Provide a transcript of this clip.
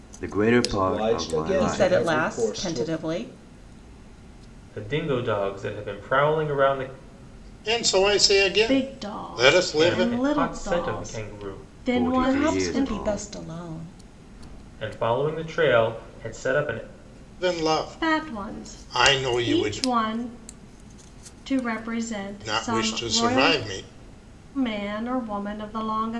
The greater part of my life. He said at last, tentatively. The dingo dogs that have been prowling around the... And so I say again, big dogs. Let us live in little dogs. Scent of the kangaroo. Then one has to be best alone. And following the trail, had set up an... Then love. Fat ones. I know you would... Each one to represent not some wish to survive me. Man or woman of the long